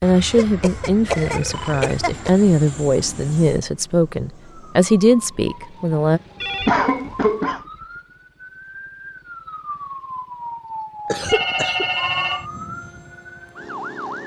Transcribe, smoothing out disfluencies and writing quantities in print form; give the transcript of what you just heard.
and I should have been infinitely surprised if any other voice than his had spoken, as he did speak when the last...